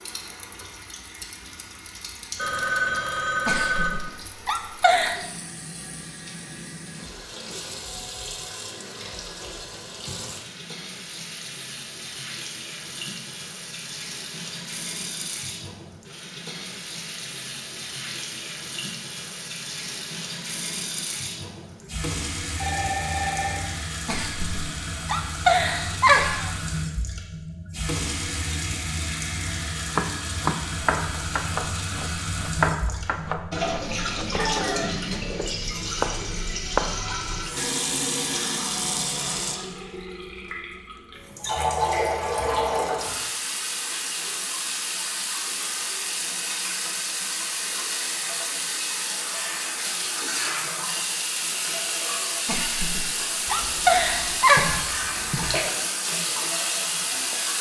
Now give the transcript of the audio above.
(no speech)